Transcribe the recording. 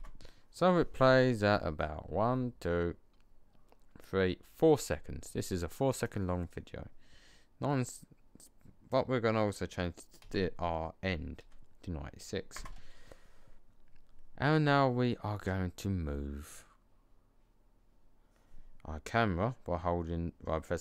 So it plays at about 1, 2, 3, 4 seconds. This is a 4-second long video. But we're going to also change our end to 96. And now we are going to move our camera by pressing